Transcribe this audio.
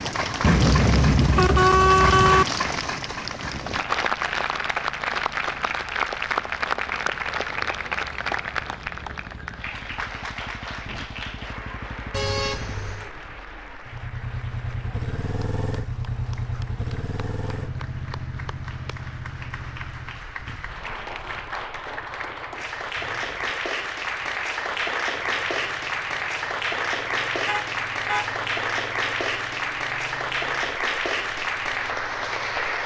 (no speech)